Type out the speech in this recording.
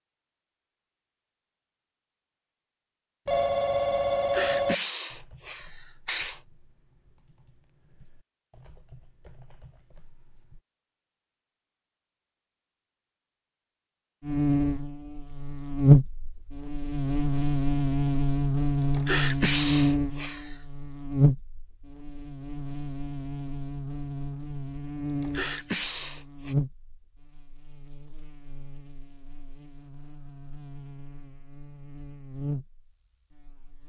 (no speech)